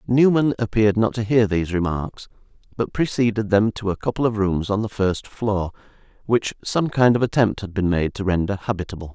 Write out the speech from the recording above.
Newman appeared not to hear these remarks, but preceded them to a couple of rooms on the first floor, which some kind of attempt had been made to render habitable.